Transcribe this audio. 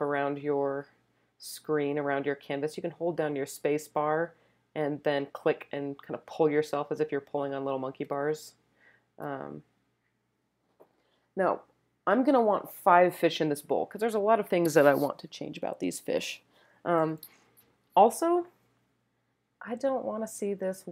around your screen, around your canvas, you can hold down your space bar and then click and kind of pull yourself as if you're pulling on little monkey bars. Now, I'm going to want 5 fish in this bowl because there's a lot of things that I want to change about these fish. Also, I don't want to see this